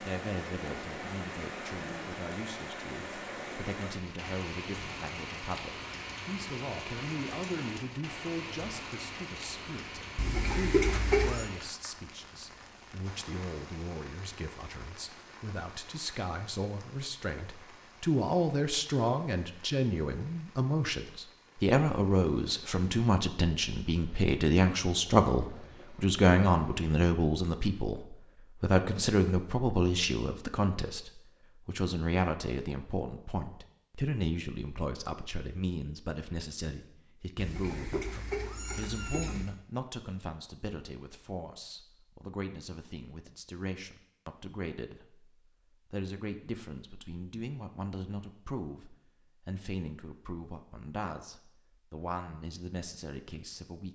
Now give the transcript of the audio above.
Their availability can indicate tools that are useless to you, but they continue to hold a different language in public. Mr. Locke and any other needed do for justice to the spirit, including various speeches, in which the old warriors give utterance, without disguise or restraint, to all their strong and genuine emotions. The error arose from too much attention being paid to the actual struggle which was going on between the nobles and the people, without considering the probable issue of the contest, which was in reality the important point. Tyranny usually employs arbitrary means, but if necessary, it can rule without them. It is important not to confound stability with force, or the greatness of a thing with its duration, not to grade it. There is a great difference between doing what one does not approve, and feigning to approve what one does. The one is the necessary case of a weak